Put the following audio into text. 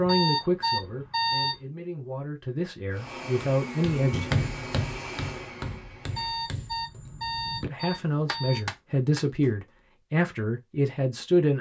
destroying the quicksilver and emitting water to this air without any editing. Half an ounce measure had disappeared after it had stood an